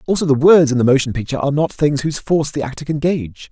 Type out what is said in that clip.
Also, the words in the motion picture are not things whose force the actor can gauge.